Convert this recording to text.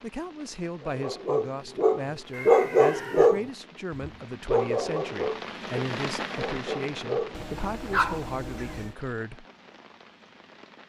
The Count was hailed by his august master as the greatest German of the 20th century, and in this appreciation the populace wholeheartedly concurred.